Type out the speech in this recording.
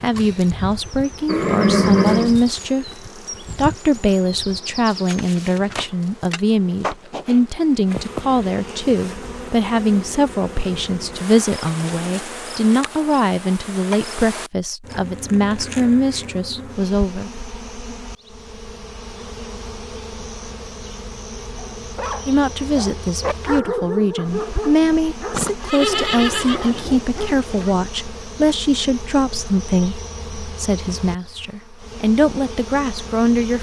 Have you been housebreaking or some other mischief? Dr. Bayless was traveling in the direction of Viamead, intending to call there too, but having several patients to visit on the way, did not arrive until the late breakfast of its master and mistress was over. Came out to visit this beautiful region. Mammy, sit close to Elsie and keep a careful watch, lest she should drop something, said his master, and don't let the grass grow under your